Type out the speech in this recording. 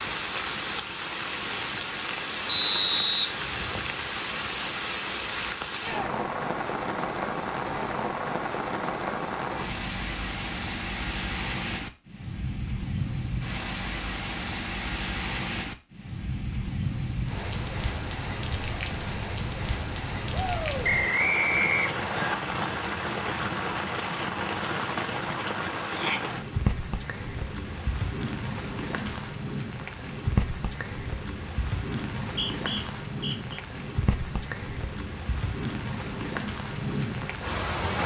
(no speech)